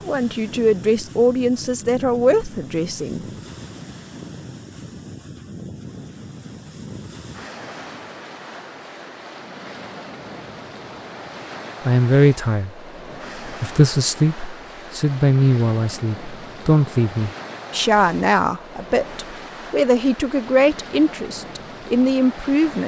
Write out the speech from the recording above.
I want you to address audiences that are worth addressing. I am very tired. If this is sleep, sit by me while I sleep. Don't leave me. Shy now, a bit. Whether he took a great interest in the improvement